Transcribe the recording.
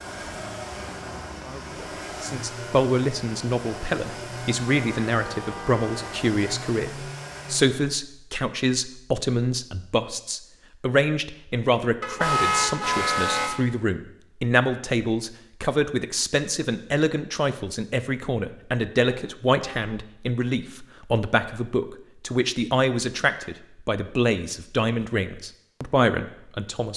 Since Bulwer Lytton's novel Pelham is really the narrative of Brummell's curious career. Sofas, couches, ottomans and busts, arranged in rather a crowded sumptuousness through the room, enamelled tables covered with expensive and elegant trifles in every corner, and a delicate white hand in relief on the back of a book, to which the eye was attracted by the blaze of diamond rings. Byron and Thomas